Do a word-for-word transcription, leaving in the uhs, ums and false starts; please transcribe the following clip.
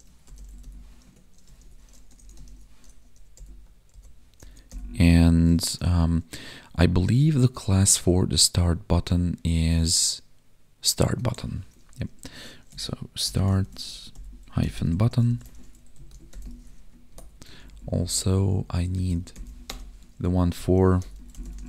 And um, I believe the class for the start button is start button. Yep. So start hyphen button. Also, I need the one for